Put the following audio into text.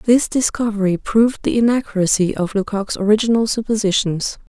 This discovery proved the inaccuracy of Lecoq's original suppositions.